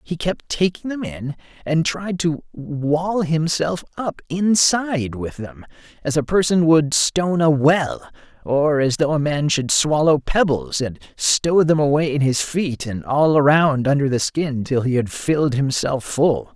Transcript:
He kept taking them in and tried to wall himself up inside with them, as a person would stone a well, or as though a man should swallow pebbles and stow them away in his feet and all around under the skin till he had filled himself full.